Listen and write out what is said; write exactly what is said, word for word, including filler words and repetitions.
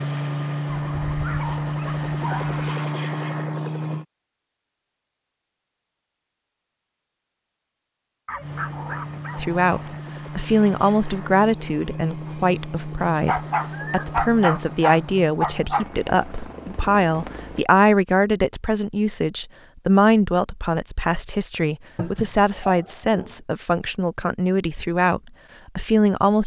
Throughout, a feeling almost of gratitude and quite of pride at the permanence of the idea which had heaped it up. The pile, the eye regarded its present usage, the mind dwelt upon its past history, with a satisfied sense of functional continuity throughout, a feeling almost